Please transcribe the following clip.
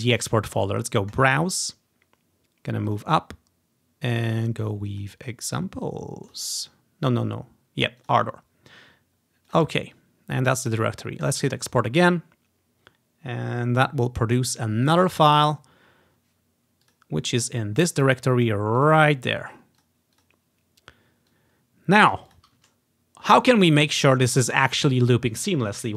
the export folder. Let's go browse. Gonna move up and go weave examples. No. Yep, Ardor. Okay, and that's the directory. Let's hit export again. And that will produce another file, which is in this directory right there. Now, how can we make sure this is actually looping seamlessly?